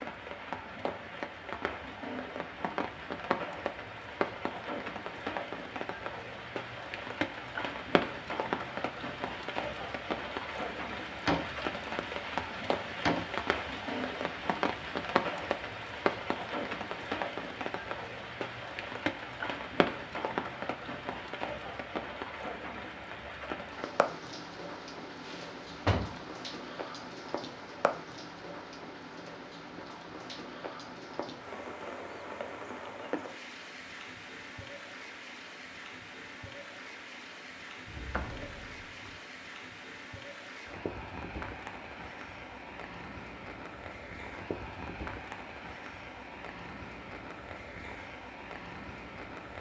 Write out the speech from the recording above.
(no speech)